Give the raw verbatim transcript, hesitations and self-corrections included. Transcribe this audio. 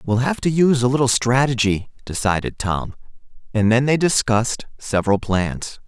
"We'll have to use a little strategy," decided Tom. And then they discussed several plans.